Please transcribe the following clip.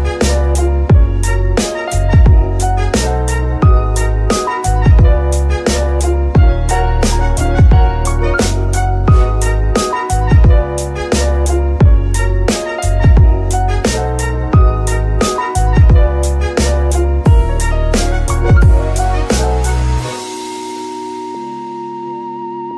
(no speech)